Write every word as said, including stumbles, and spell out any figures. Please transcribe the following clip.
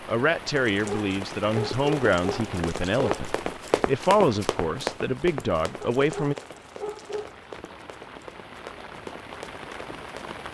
A rat terrier believes that on his home grounds he can whip an elephant. It follows, of course, that a big dog, away from